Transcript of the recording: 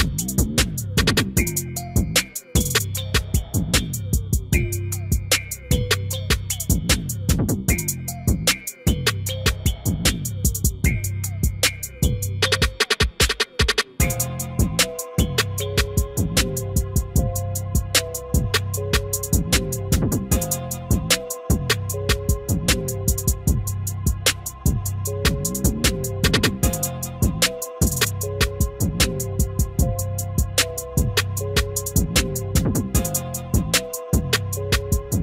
(no speech)